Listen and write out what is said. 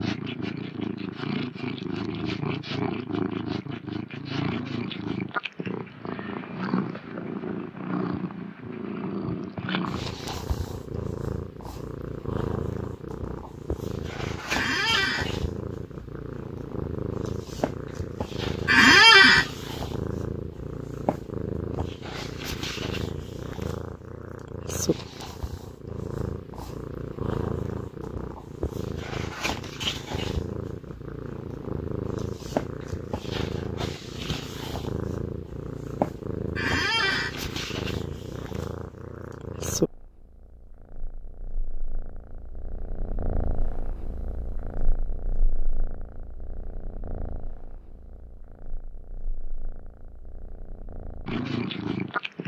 (no speech)